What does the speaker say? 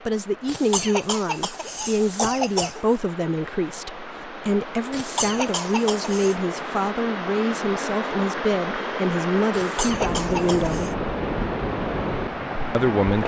But as the evening drew on, the anxiety of both of them increased, and every sound of wheels made his father raise himself in his bed and his mother peep out of the window. Another woman